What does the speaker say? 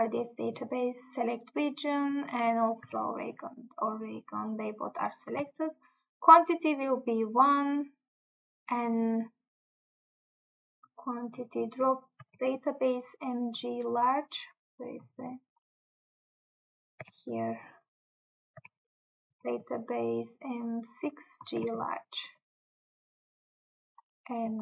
this database, select region, and also Oregon, they both are selected. Quantity will be 1, and quantity drop database mg large. Where is it? Here. Database m6g large.